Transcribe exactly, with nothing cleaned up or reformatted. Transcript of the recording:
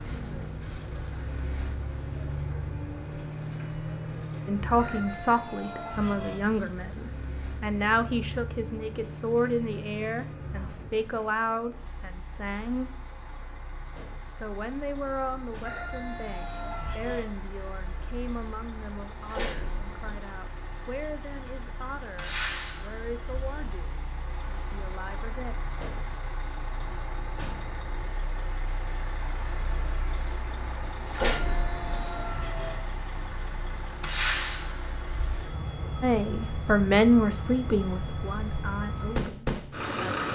and talking softly to some of the younger men. And now he shook his naked sword in the air, and spake aloud, and sang. So when they were on the western bank, Arinbjorn came among them of otters, and cried out, Where then is Otter? Where is the Wardoo? Is he alive or dead? For men were sleeping with one eye open.